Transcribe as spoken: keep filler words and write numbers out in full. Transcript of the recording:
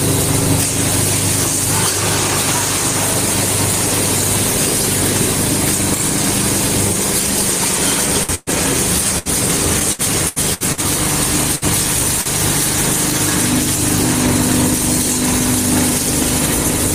(no speech)